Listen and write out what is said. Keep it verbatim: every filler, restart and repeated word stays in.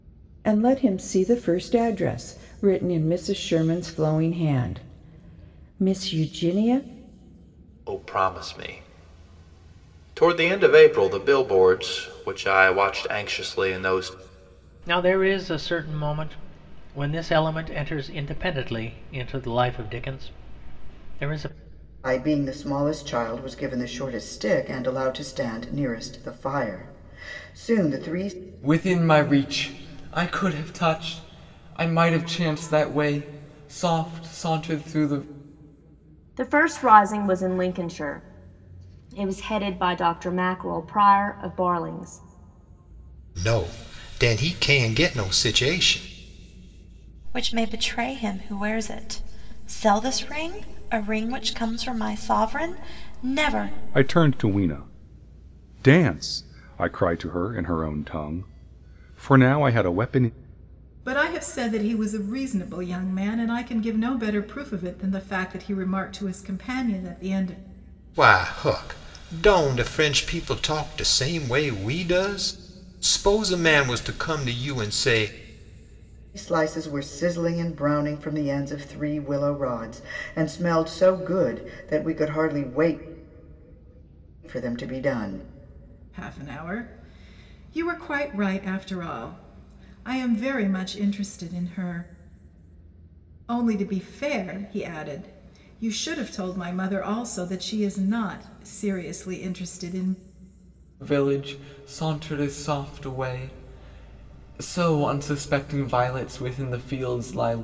and let him see the first address, written in Missus Sherman's flowing hand. Miss Eugenia? Oh, promise me. Toward the end of April, the billboards, which I watched anxiously in those... Now there is a certain moment when this element enters independently into the life of Dickens. There is a... I, being the smallest child, was given the shortest stick and allowed to stand nearest the fire. Soon the three... Within my reach, I could have touched. I might have chanced that way, soft sauntered through the... The first rising was in Lincolnshire. It was headed by Doctor Mackerel, Prior of Barlings. No, then he can't get no situation. Which may betray him who wears it. Sell this ring, a ring which comes from my sovereign? Never. I turned to Weena. Dance, I cried to her in her own tongue. For now I had a weapon. But I have said that he was a reasonable young man, and I can give no better proof of it than the fact that he remarked to his companion at the end of... Why, Huck, don't the French people talk the same way we does? Suppose a man was to come to you and say... Slices were sizzling and browning from the ends of three willow rods, and smelled so good that we could hardly wait for them to be done. Half an hour. You were quite right after all. I am very much interested in her. Only to be fair, he added, you should have told my mother also that she is not seriously interested in... Village sauntered as soft away. So unsuspecting violets within the fields lie